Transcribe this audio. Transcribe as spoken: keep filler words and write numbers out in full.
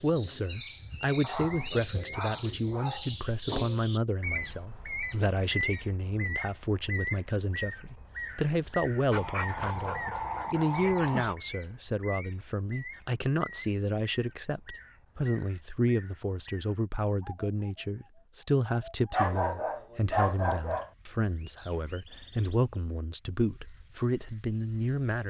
Well, sir, I would say with reference to that which you once did press upon my mother and myself, that I should take your name and have fortune with my cousin Geoffrey, that I have thought well upon your kind offer. In a year now, sir, said Robin firmly, I cannot see that I should accept. Presently three of the foresters overpowered the good-natured, still half-tipsy Mole, and held him down. Friends, however, and welcome ones to boot, for it had been a near matter